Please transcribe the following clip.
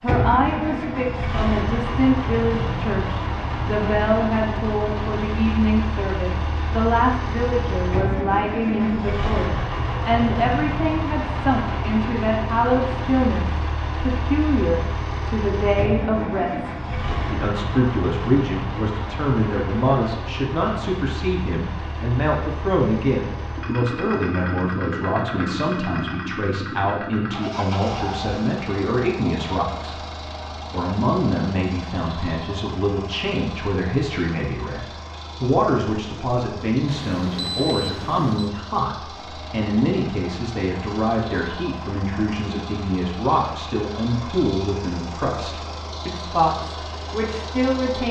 Her eye was fixed on the distant village church. The bell had tolled for the evening service. The last villager was lagging into the court, and everything had sunk into that hallowed stillness peculiar to the day of rest. The unscrupulous regent was determined that Romanus should not supersede him and mount the throne again. The most thoroughly metamorphosed rocks may sometimes be traced out into unaltered sedimentary or igneous rocks, or among them may be found patches of little change where their history may be read. The waters which deposit vein stones and ores are commonly hot, and in many cases they have derived their heat from intrusions of igneous rocks still uncooled within the crust. Spots which still retain